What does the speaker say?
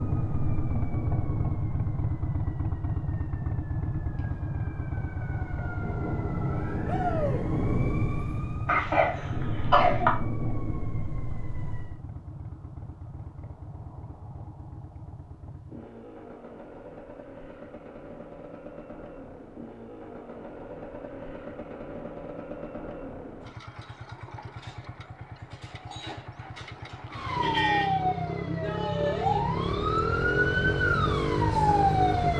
(no speech)